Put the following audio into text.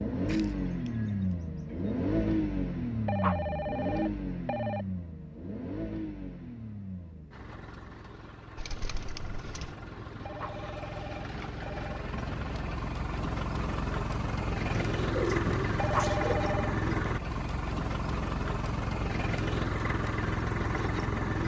(no speech)